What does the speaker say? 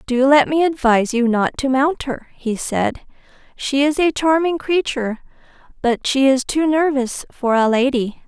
"Do let me advise you not to mount her," he said. "She is a charming creature, but she is too nervous for a lady."